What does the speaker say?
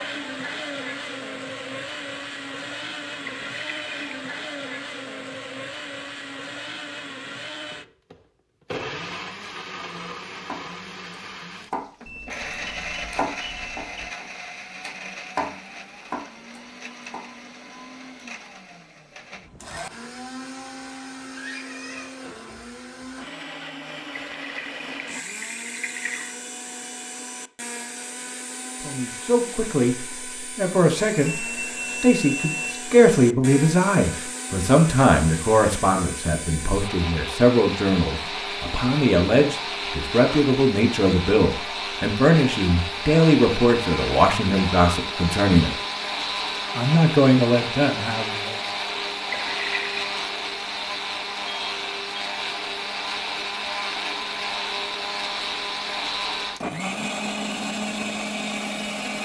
So quickly, and for a second, Stacy could scarcely believe his eyes. For some time, the correspondence had been posted in their several journals upon the alleged disreputable nature of the bill, and furnishing daily reports of the Washington gossip concerning it. I'm not going to let that happen.